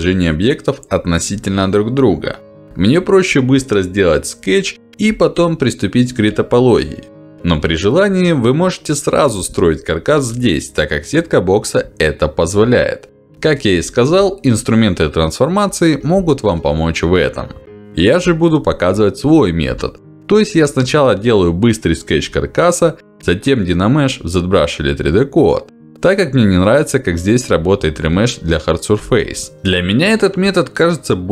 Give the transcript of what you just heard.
объектов относительно друг друга. Мне проще быстро сделать скетч и потом приступить к ретопологии. Но при желании вы можете сразу строить каркас здесь, так как сетка бокса это позволяет. Как я и сказал, инструменты трансформации могут вам помочь в этом. Я же буду показывать свой метод. То есть я сначала делаю быстрый скетч каркаса, затем Dynamesh в ZBrush или 3D Code. Так как мне не нравится, как здесь работает Remesh для Hard Surface. Для меня этот метод кажется